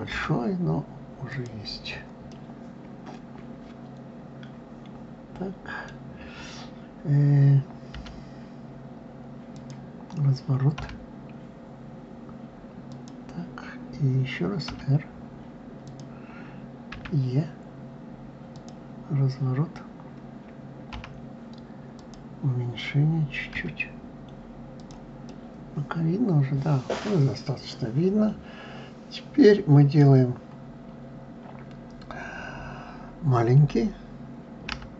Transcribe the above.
большой, но уже есть. Так. Разворот. Так. И еще раз R. E. Разворот. Уменьшение чуть-чуть. Пока видно уже, да, уже достаточно видно. Теперь мы делаем маленький.